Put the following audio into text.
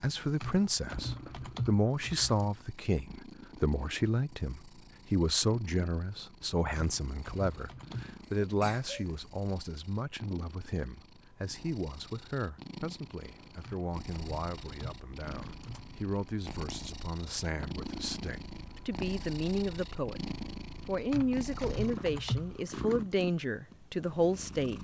As for the Princess, the more she saw of the King, the more she liked him. He was so generous, so handsome and clever, that at last she was almost as much in love with him as he was with her. Presently, after walking wildly up and down, he wrote these verses upon the sand with his stick. To be the meaning of the poet. For any musical innovation is full of danger to the whole state.